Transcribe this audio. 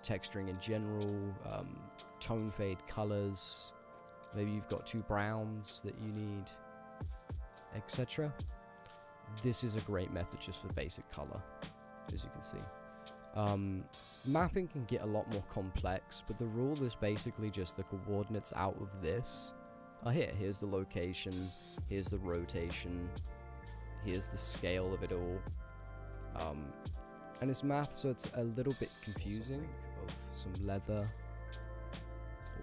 texturing in general, tone fade colors, maybe you've got 2 browns that you need, etc. This is a great method just for basic color, as you can see. Mapping can get a lot more complex, but the rule is basically just the coordinates out of this are here. Here's the location, here's the rotation, here's the scale of it all. And it's math, so it's a little bit confusing of some leather